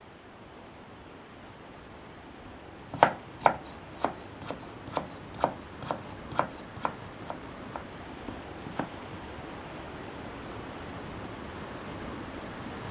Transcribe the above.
(no speech)